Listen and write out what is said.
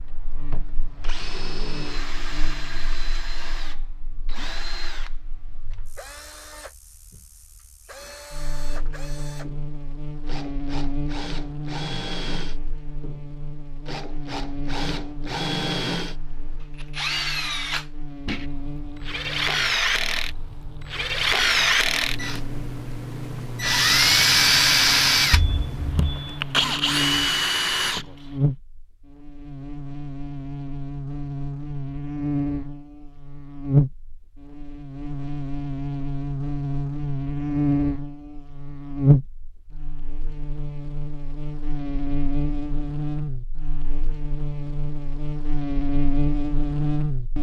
(no speech)